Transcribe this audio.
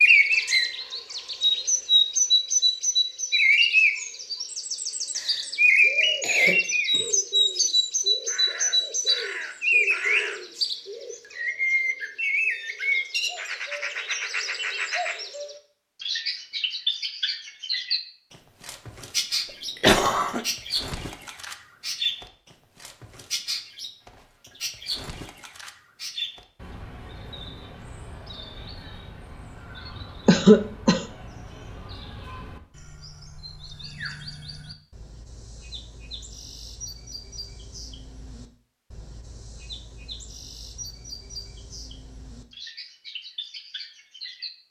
(no speech)